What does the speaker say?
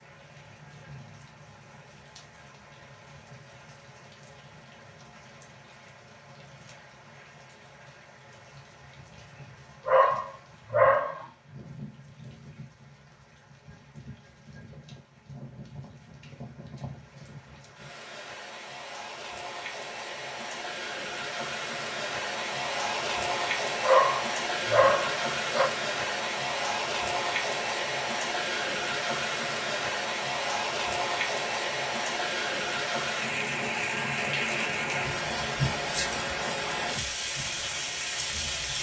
(no speech)